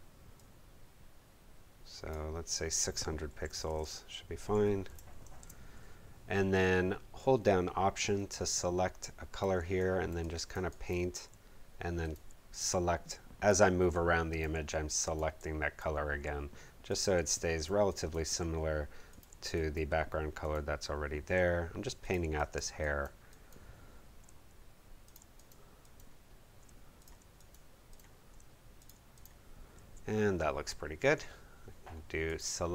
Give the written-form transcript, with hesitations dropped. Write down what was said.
So let's say 600 pixels should be fine. And then hold down Option to select a color here, and then just kind of paint, and then select. As I move around the image, I'm selecting that color again, just so it stays relatively similar to the background color that's already there. I'm just painting out this hair. And that looks pretty good. I can do select.